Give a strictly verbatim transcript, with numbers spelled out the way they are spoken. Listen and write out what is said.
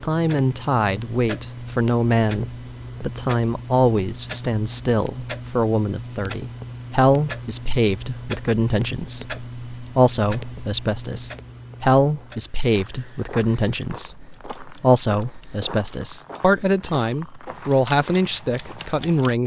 Time and tide wait for no man, but time always stands still for a woman of thirty. Hell is paved with good intentions. Also, asbestos. Hell is paved with good intentions. Also, asbestos. Part at a time, roll half an inch thick, cut in rings.